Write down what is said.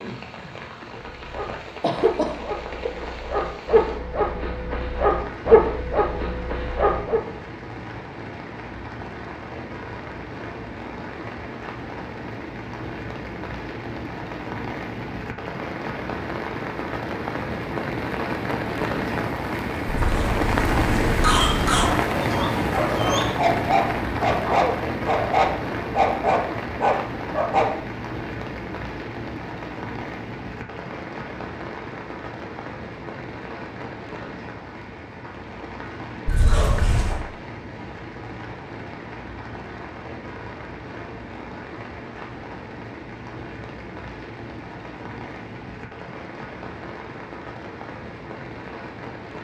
(no speech)